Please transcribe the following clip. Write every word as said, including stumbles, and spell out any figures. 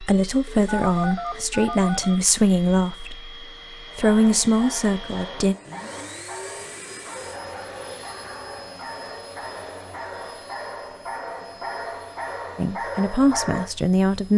A little further on, a street lantern was swinging aloft, throwing a small circle of dim and a past master in the art of